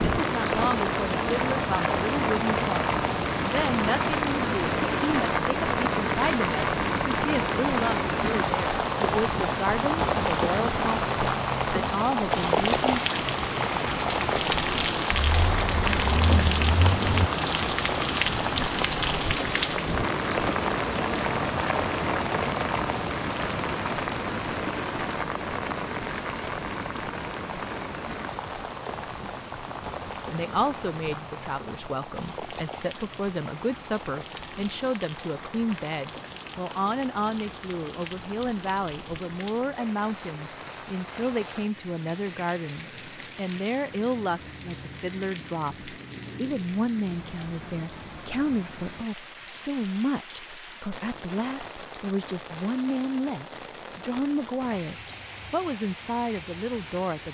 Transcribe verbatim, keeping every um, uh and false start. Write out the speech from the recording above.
This is not long before the fiddler found a little wooden cart. Then nothing would do but he must take a peep inside the bed to see if little Love was really there. It was the garden of the royal castle, and all had been neat and clean. And they also made the travellers welcome, and set before them a good supper, and showed them to a clean bed, while on and on they flew, over hill and valley, over moor and mountain, until they came to another garden, and there ill luck let the fiddler drop. Even one man counted there, counted for oh, so much, for at the last there was just one man left, John Maguire. What was inside of the little door at the